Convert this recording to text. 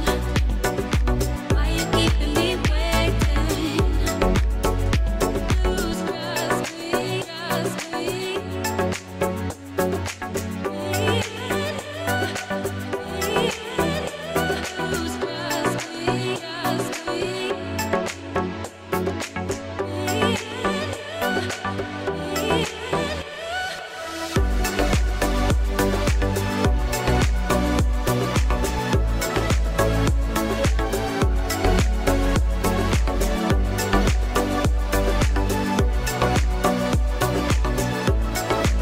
(no speech)